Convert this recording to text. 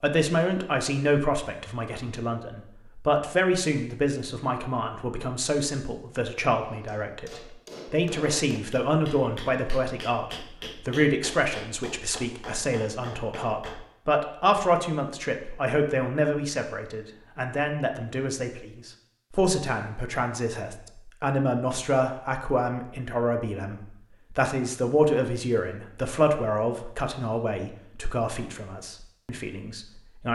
At this moment, I see no prospect of my getting to London, but very soon the business of my command will become so simple that a child may direct it. They to receive, though unadorned by the poetic art, the rude expressions which bespeak a sailor's untaught heart. But after our 2-month trip, I hope they will never be separated, and then let them do as they please. Forsitan per transis est, anima nostra aquam interabilem. That is, the water of his urine, the flood whereof, cutting our way, took our feet from us. Feelings.